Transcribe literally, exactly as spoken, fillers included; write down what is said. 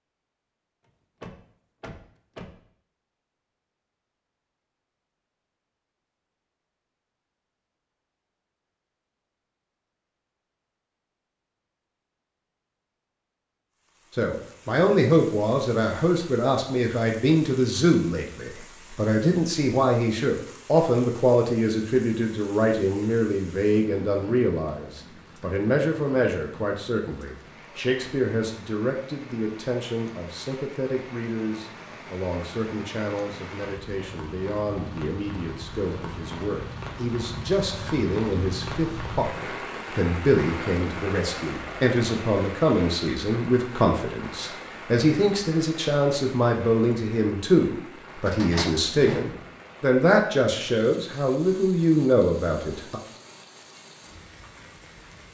So, my only hope was that our host would ask me if I'd been to the zoo lately, but I didn't see why he should. Often the quality is attributed to writing merely vague and unrealized, but in Measure for Measure, quite certainly, Shakespeare has directed the attention of sympathetic readers along certain channels of meditation beyond the immediate scope of his work. He was just feeling in his fifth puff when Billy came to the rescue, enters upon the coming season with confidence, as he thinks there is a chance of my bowling to him too, but he is mistaken. Then that just shows how little you know about it.